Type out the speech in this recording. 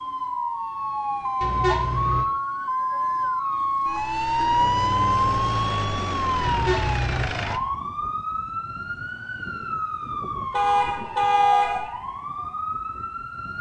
(no speech)